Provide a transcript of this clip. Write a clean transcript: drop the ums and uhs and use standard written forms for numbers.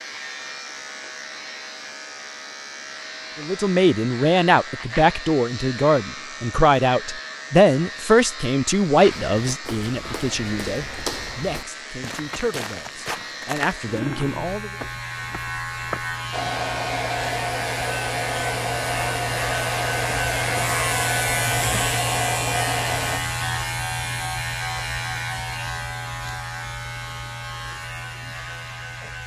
The little maiden ran out at the back door into the garden and cried out. Then, first came 2 white doves in at the kitchen window. Next came 2 turtle doves, and after them came all the...